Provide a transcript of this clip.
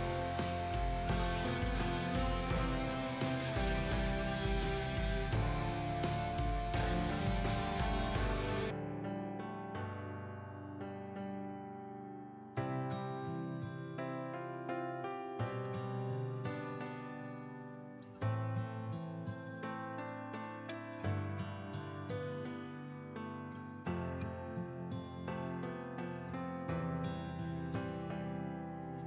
(no speech)